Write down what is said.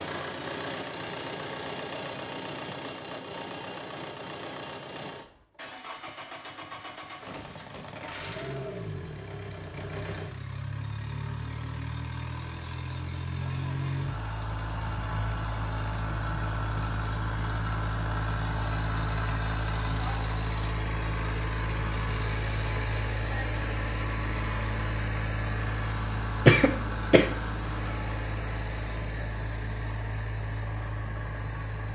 (no speech)